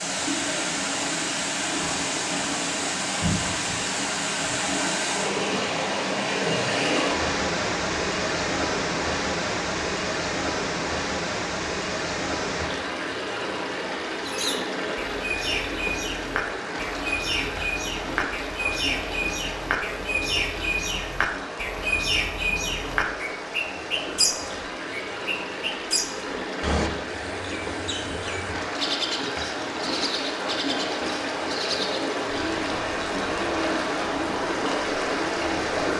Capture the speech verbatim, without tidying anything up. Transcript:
(no speech)